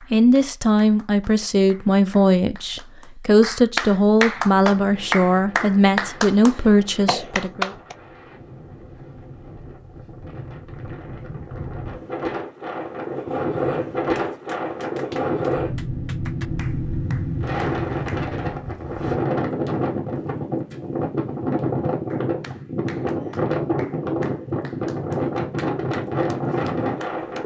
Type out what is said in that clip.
In this time I pursued my voyage, coasted the whole Malabar shore, and met with no purchase but a great